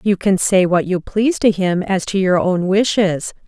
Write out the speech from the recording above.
You can say what you please to him as to your own wishes.